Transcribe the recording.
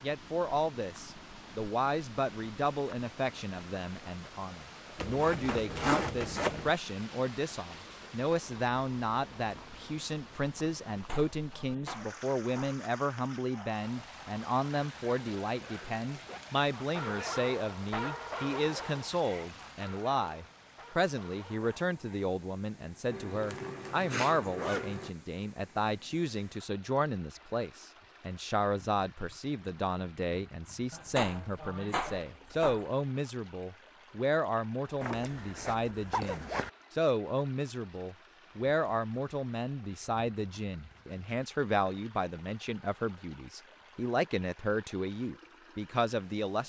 Yet for all this, the wise but redouble in affection of them and honor, nor do they count this oppression or dishonor. Knowest thou not that puissant princes and potent kings before women ever humbly bend, and on them for delight depend? My blamers say of me, he is consoled, and lie. Presently he returned to the old woman, and said to her, I marvel, O ancient dame, at thy choosing to sojourn in this place. And Shahrazad perceived the dawn of day, and ceased saying her permitted say. So, O miserable, where are mortal men beside the jinn? So, O miserable, where are mortal men beside the jinn? Enhance her value by the mention of her beauties. He likeneth her to a youth, because of the illustrious